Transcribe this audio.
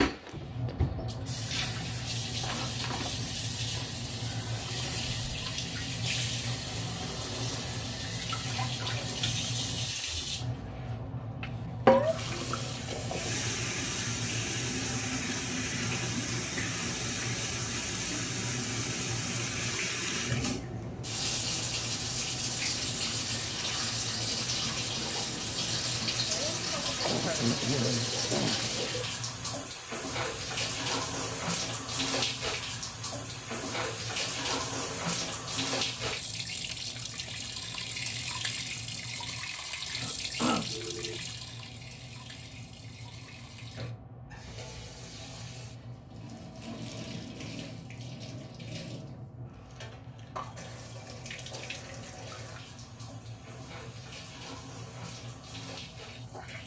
(no speech)